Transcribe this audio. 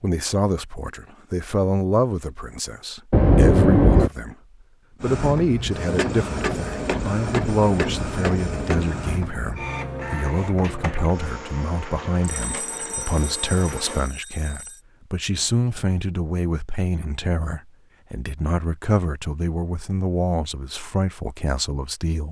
When they saw this portrait, they fell in love with the princess, every one of them. But upon each it had a different effect. By the blow which the fairy of the desert gave her, the yellow dwarf compelled her to mount behind him upon his terrible Spanish cat. But she soon fainted away with pain and terror, and did not recover till they were within the walls of his frightful castle of steel.